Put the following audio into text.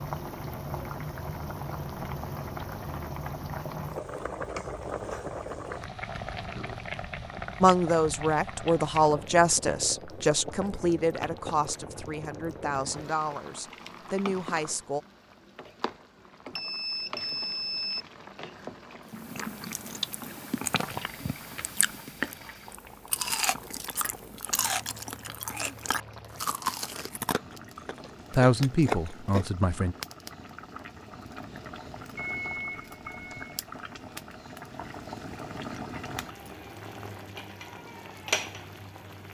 Among those wrecked were the Hall of Justice, just completed at a cost of $300,000, the new high school, "1,000 people," answered my friend.